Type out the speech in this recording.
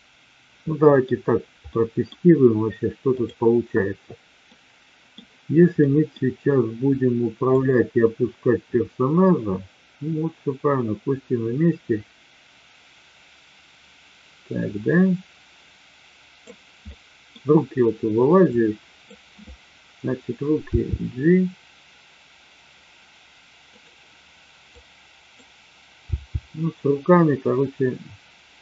Ну, давайте так протестируем вообще, что тут получается. Если мы сейчас будем управлять и опускать персонажа, ну вот все правильно, пусти на месте. Так, да. Руки вот вылазят. Значит, руки G. Ну, с руками, короче,